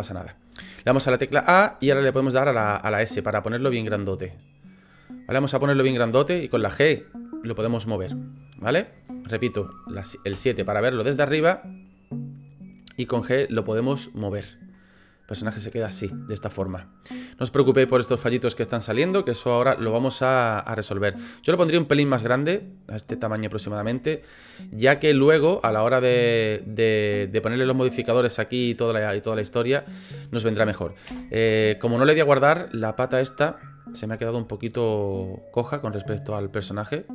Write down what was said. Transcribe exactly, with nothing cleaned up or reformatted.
pasa nada. Le damos a la tecla A y ahora le podemos dar a la, a la S para ponerlo bien grandote. Vale, vamos a ponerlo bien grandote y con la G lo podemos mover, ¿vale? Repito, la, el siete para verlo desde arriba y con G lo podemos mover. El personaje se queda así, de esta forma. No os preocupéis por estos fallitos que están saliendo, que eso ahora lo vamos a, a resolver. Yo lo pondría un pelín más grande, a este tamaño aproximadamente, ya que luego, a la hora de, de, de ponerle los modificadores aquí y toda la, y toda la historia, nos vendrá mejor. Eh, como no le di a guardar, la pata esta se me ha quedado un poquito coja con respecto al personaje.